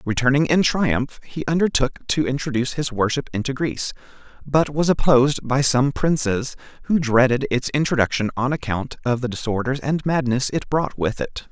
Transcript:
Returning in triumph, he undertook to introduce his worship into Greece, but was opposed by some princes who dreaded its introduction on account of the disorders and madness it brought with it.